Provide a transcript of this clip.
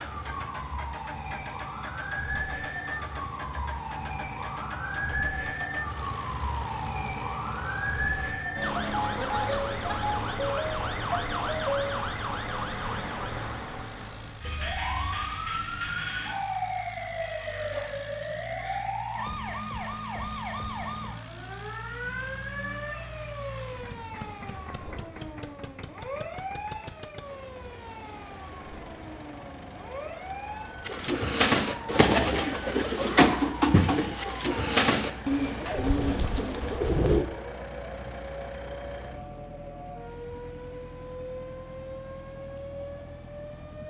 (no speech)